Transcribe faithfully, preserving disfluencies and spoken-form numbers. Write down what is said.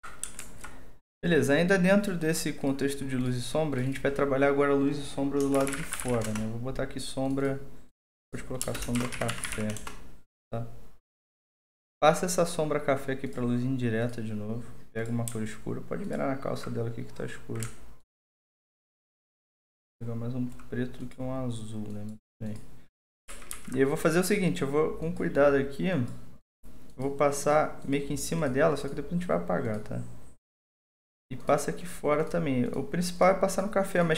Beleza, ainda dentro desse contexto de luz e sombra, a gente vai trabalhar agora a luz e sombra do lado de fora, né? Vou botar aqui sombra, pode colocar sombra café, tá? Passa essa sombra café aqui para luz indireta de novo, pega uma cor escura, pode mirar na calça dela aqui que tá escuro. Vou pegar mais um preto do que um azul, né? Muito bem. E eu vou fazer o seguinte, eu vou com cuidado aqui, eu vou passar meio que em cima dela, só que depois a gente vai apagar, tá? E passa aqui fora também. O principal é passar no café, mas